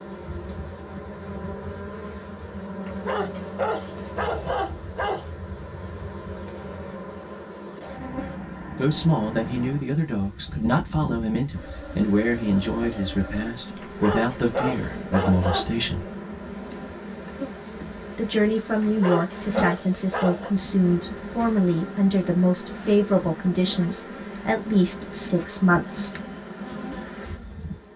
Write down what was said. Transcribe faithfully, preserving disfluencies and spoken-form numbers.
Though small, then he knew the other dogs could not follow him into it, and where he enjoyed his repast without the fear of molestation. The journey from New York to San Francisco consumed, formerly under the most favorable conditions, at least six months.